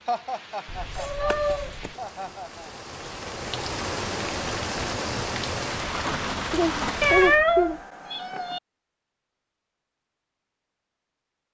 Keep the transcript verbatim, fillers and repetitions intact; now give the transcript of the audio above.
(no speech)